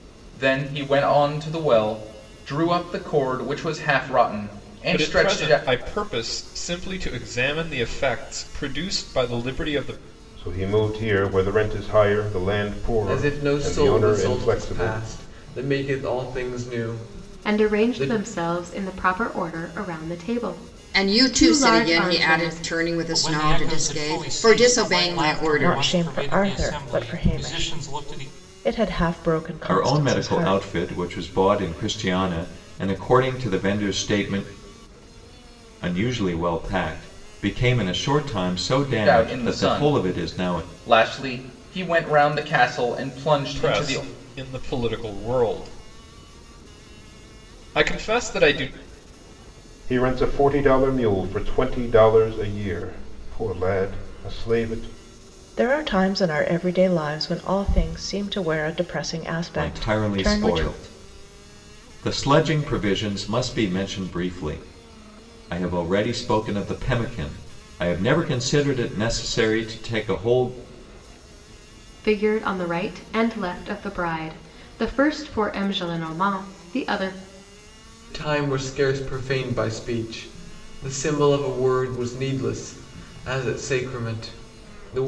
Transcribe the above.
Then he went on to the well, drew up the cord which was half rotten, and stretched it out. I purpose simply to examine the effects produced by the liberty of the... So he moved here, where the rent is higher, the land poorer, as if no soul of the soul was past, that maketh all things new. And arranged themselves in the proper order around the table. And you too sit again, he added, turning with a snarl to Disgate, for disobeying my order. Not shame for Arthur, but for Hamish. It had half broken Constance's Our own medical outfit, which was bought in Christiana, and according to the vendor's statement, unusually well packed, became in a short time so damaged that the whole of it is now... Lastly, he went round the castle and plunged into the... in the political world. I confess that I do... He rents a $40 mule for $20 a year. Poor lad, a slave it. There are times in our everyday lives when all things seem to wear a depressing aspect. Entirely spoiled. The sledging provisions must be mentioned briefly. I have already spoken of the pemmican. I have never considered it necessary to take a whole... Figured on the right and left of the bride, the first for M. Gillenormand, the other... Time was scarce profaned by speech. The symbol of a word was needless, as at sacrament.